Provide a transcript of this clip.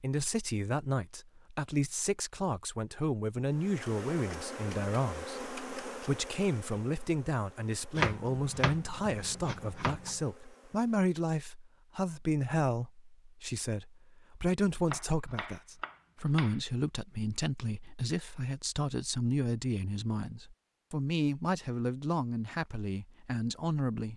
In the city that night, at least 6 clerks went home with an unusual weariness in their arms, which came from lifting down and displaying almost their entire stock of black silk. "My married life hath been hell," she said, "but I don't want to talk about that." For a moment he looked at me intently, as if I had started some new idea in his mind. "For me might have lived long and happily and honourably,